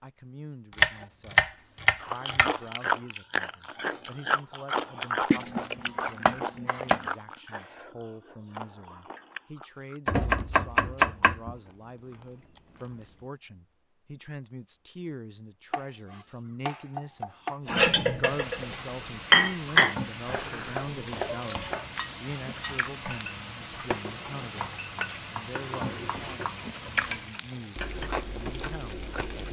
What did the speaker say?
I communed with myself, trying his drowsy as a thinker, but his intellect had been prostituted to a mercenary exaction of toll from misery. He trades into sorrow and draws a livelihood from misfortune. He transmutes tears into treasure, and from nakedness and hunger garbs himself in clean linen develops around of his belly the inexorable tendon I had seen countervailing him, and there was upon him the present need. And in town